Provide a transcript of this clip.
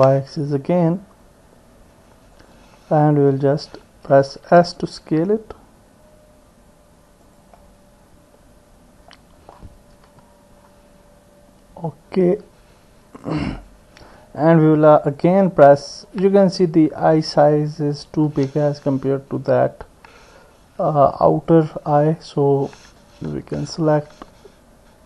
y-axis again, and we will just press S to scale it. Okay, and we will again press. You can see the eye size is too big as compared to that outer eye, so we can select